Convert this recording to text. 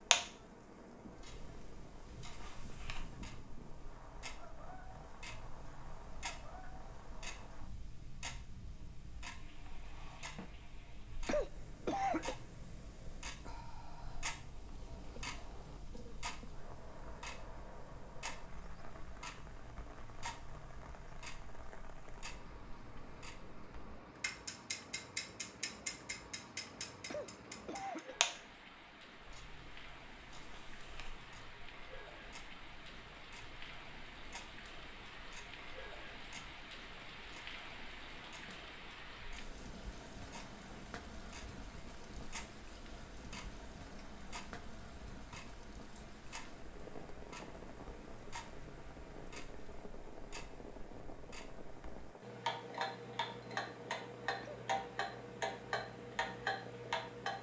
(no speech)